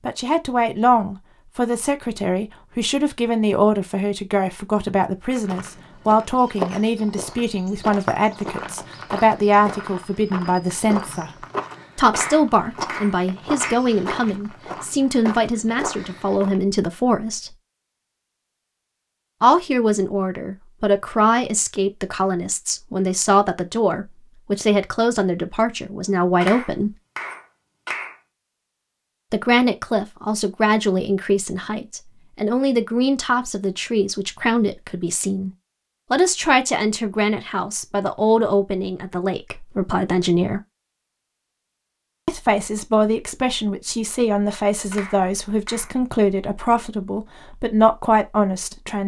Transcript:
but she had to wait long, for the secretary, who should have given the order for her to go, forgot about the prisoners, while talking and even disputing with one of the advocates about the article forbidden by the censor. Top still barked, and by his going and coming, seemed to invite his master to follow him into the forest. All here was in order, but a cry escaped the colonists when they saw that the door, which they had closed on their departure, was now wide open. The granite cliff also gradually increased in height, and only the green tops of the trees which crowned it could be seen. "Let us try to enter Granite House by the old opening at the lake," replied the engineer. Both faces bore the expression which you see on the faces of those who have just concluded a profitable but not quite honest transaction.